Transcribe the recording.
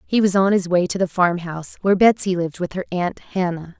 He was on his way to the farmhouse where Betsy lived with her Aunt Hannah.